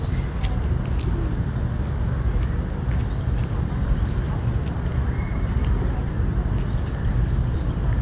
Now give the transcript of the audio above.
(no speech)